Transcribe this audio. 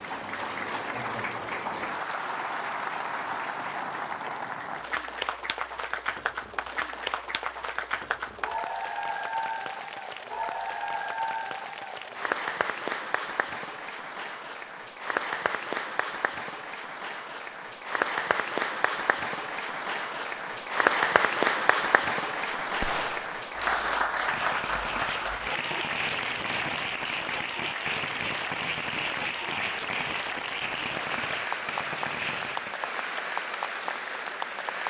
(no speech)